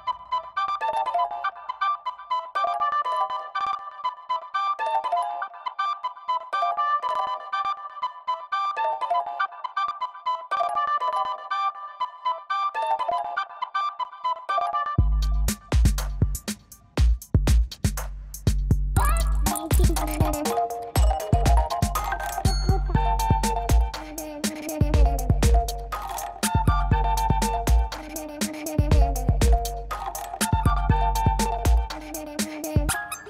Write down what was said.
(no speech)